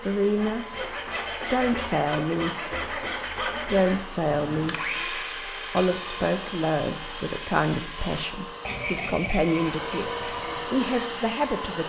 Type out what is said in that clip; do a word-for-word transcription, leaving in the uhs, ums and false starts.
Verena, don't fail me. Don't fail me. Olive spoke low, with a kind of passion. His companion declared. We have the habit of